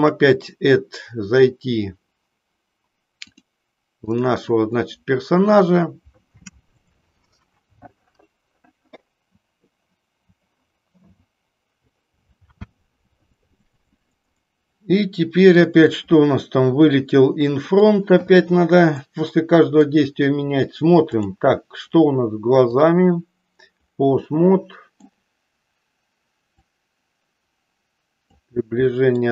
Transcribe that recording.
Опять зайти в нашего, значит, персонажа. И теперь опять что у нас там вылетел инфронт. Опять надо после каждого действия менять. Смотрим. Так, что у нас с глазами. Посмот. Приближение.